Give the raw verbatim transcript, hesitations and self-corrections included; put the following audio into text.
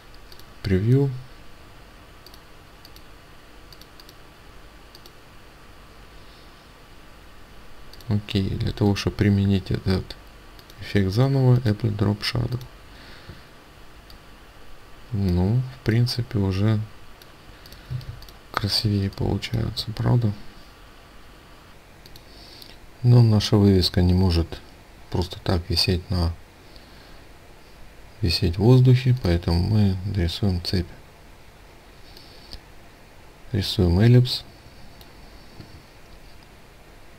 Превью. Окей, для того, чтобы применить этот эффект заново, Apple Drop Shadow. Ну, в принципе, уже красивее получается, правда? Но наша вывеска не может просто так висеть на висеть в воздухе, поэтому мы рисуем цепь. Рисуем эллипс.